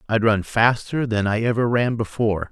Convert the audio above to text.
I'd run faster than I ever ran before.